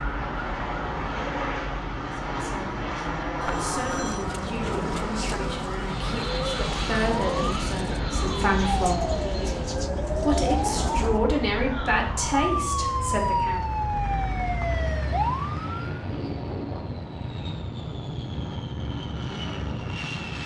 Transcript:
Fan flop. What extraordinary bad taste, said the cat.